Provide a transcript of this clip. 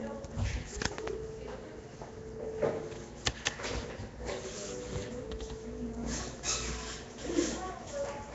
(no speech)